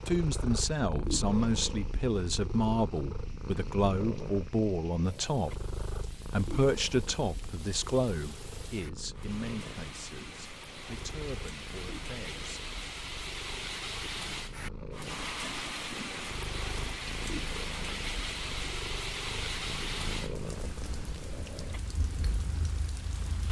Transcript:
tombs themselves are mostly pillars of marble with a globe or ball on the top, and perched atop of this globe is, in many cases, a turban or a fez.